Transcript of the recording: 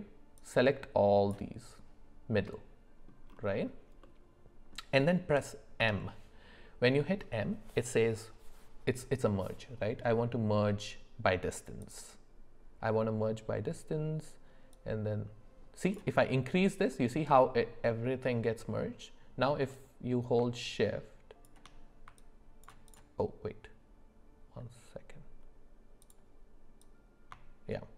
select all these middle, right? And then press M. When you hit M, it says it's a merge, right? I want to merge by distance. I want to merge by distance, and then see, if I increase this, you see how everything gets merged. Now if you hold shift, oh wait, 1 second. Yeah,